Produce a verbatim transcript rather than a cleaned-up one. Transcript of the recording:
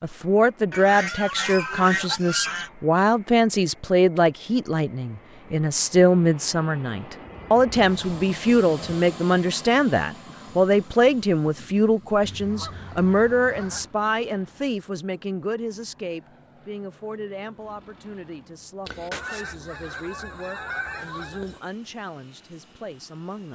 Athwart the drab texture of consciousness, wild fancies played like heat lightning in a still midsummer night. All attempts would be futile to make them understand that. While they plagued him with futile questions, a murderer and spy and thief was making good his escape, being afforded ample opportunity to slough all traces of his recent work and resume unchallenged his place among them.